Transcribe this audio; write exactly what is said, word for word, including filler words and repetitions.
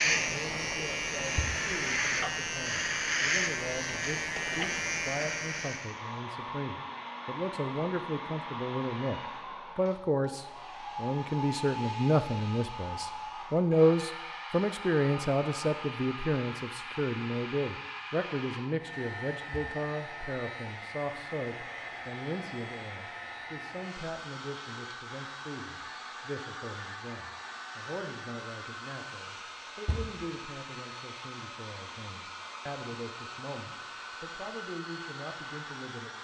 Deep, quiet, and comfort reign supreme. It looks a wonderfully comfortable little nook. But of course, one can be certain of nothing in this place. One knows from experience how deceptive the appearance of security may be. Record is a mixture of vegetable tar, paraffin, soft soap, and linseed oil, with some patent addition which prevents freezing. This according to John. The horses don't like it naturally, but it wouldn't do to pamper them so soon before our time. Habited at this moment, but probably we should not begin to live in it